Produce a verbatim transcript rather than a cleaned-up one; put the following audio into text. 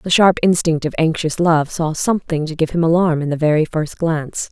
The sharp instinct of anxious love saw something to give him alarm in the very first glance.